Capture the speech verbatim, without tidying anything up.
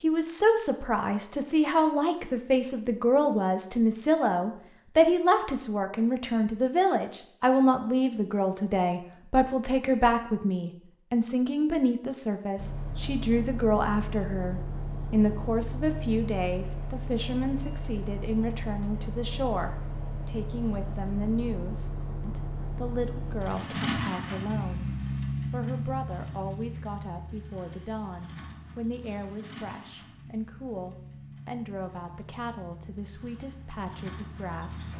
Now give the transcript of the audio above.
He was so surprised to see how like the face of the girl was to Micilo that he left his work and returned to the village. "I will not leave the girl today, but will take her back with me." And sinking beneath the surface, she drew the girl after her. In the course of a few days, the fishermen succeeded in returning to the shore, taking with them the news. The little girl kept house alone, for her brother always got up before the dawn, when the air was fresh and cool, and drove out the cattle to the sweetest patches of grass